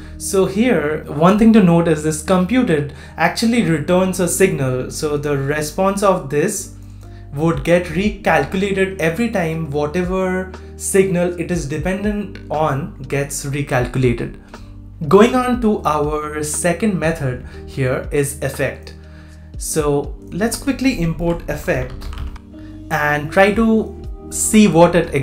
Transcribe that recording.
So here, one thing to note is this computed actually returns a signal. So the response of this would get recalculated every time whatever signal it is dependent on gets recalculated. Going on to our second method here is effect. So let's quickly import effect and try to see what it